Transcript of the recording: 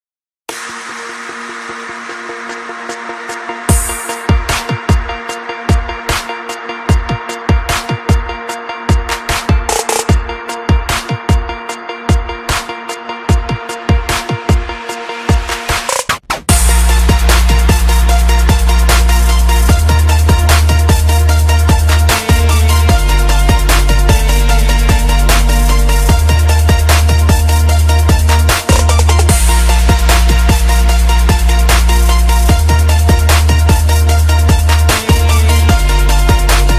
(no speech)